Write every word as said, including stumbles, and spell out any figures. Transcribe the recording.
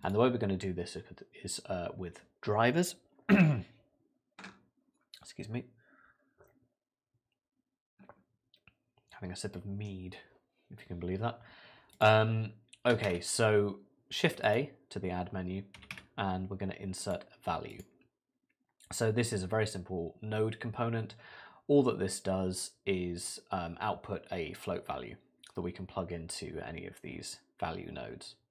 And the way we're going to do this is uh, with drivers. Excuse me. Having a sip of mead, if you can believe that. Um, okay, so Shift A to the add menu, and we're going to insert a value. So this is a very simple node component. All that this does is um, output a float value that we can plug into any of these value nodes.